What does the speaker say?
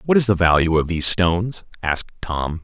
"What is the value of these stones?" asked Tom.